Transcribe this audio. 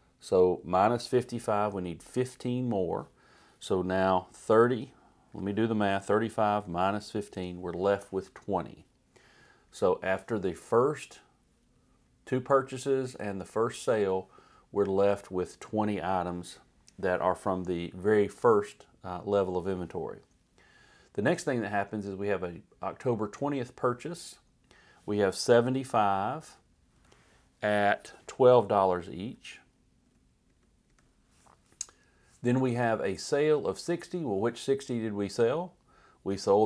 So minus 55, we need 15 more. So now 30, let me do the math, 35 minus 15, we're left with 20. So after the first 2 purchases and the first sale, we're left with 20 items that are from the very first level of inventory. The next thing that happens is we have an October 20th purchase. We have 75 at $12 each. Then we have a sale of 60. Well, which 60 did we sell? We sold